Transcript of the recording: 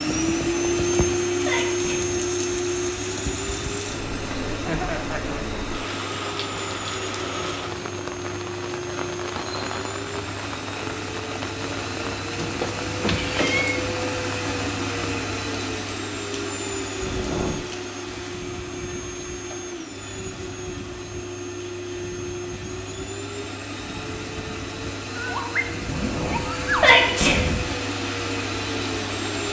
(no speech)